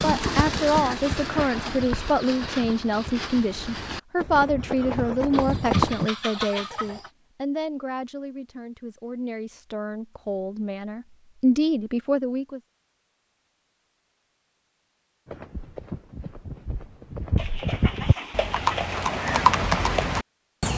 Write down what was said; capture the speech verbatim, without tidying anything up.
But, after all, this occurrence produced but little change in Elsie's condition. Her father treated her a little more affectionately for a day or two, and then gradually returned to his ordinary stern, cold manner. Indeed, before the week was